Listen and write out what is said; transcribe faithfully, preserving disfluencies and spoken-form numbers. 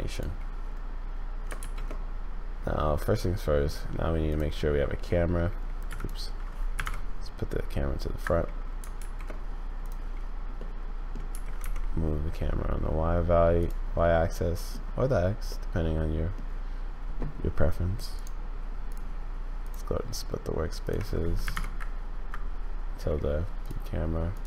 Now, first things first, now we need to make sure we have a camera. Oops. Let's put the camera to the front. Move the camera on the Y value, Y axis, or the X, depending on your your preference. Let's go ahead and split the workspaces. Tilde, camera.